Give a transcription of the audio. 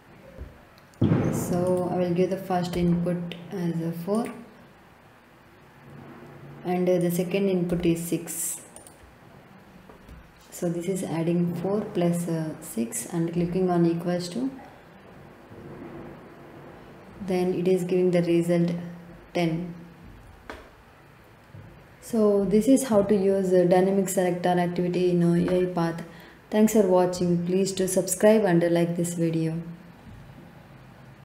So I will give the first input as a 4 and the second input is 6. So this is adding 4 plus 6 and clicking on equals to, then it is giving the result 10. So this is how to use a dynamic selector activity in UiPath. Thanks for watching. Please do subscribe and like this video.